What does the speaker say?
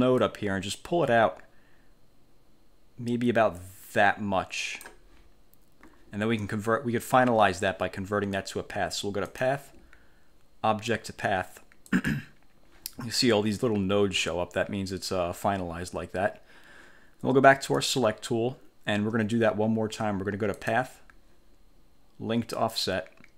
node up here and just pull it out maybe about that much. And then we can convert, we could finalize that by converting that to a path. So we'll go to path, object to path. You see all these little nodes show up. That means it's finalized like that. And we'll go back to our select tool, and we're going to do that one more time. We're going to go to path, linked offset,